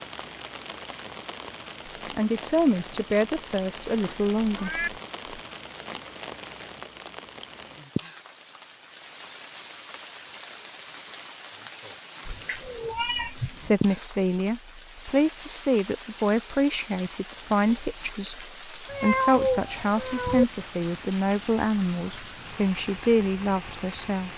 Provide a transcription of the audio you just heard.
and determines to bear the thirst a little longer. Said Miss Celia, pleased to see that the boy appreciated the fine pictures and felt such hearty sympathy with the noble animals whom she dearly loved herself.